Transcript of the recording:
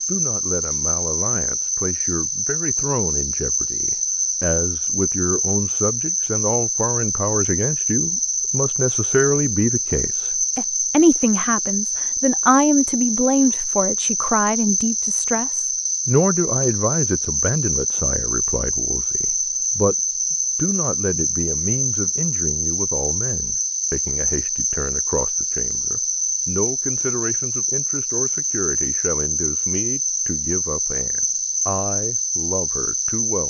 Do not let a malalliance place your very throne in jeopardy, as with your own subjects and all foreign powers against you must necessarily be the case. If anything happens, then I am to be blamed for it, she cried in deep distress. Nor do I advise its abandonment, sire, replied Wolsey, but do not let it be a means of injuring you with all men. Taking a hasty turn across the chamber, no considerations of interest or security shall induce me to give up Anne. I love her too well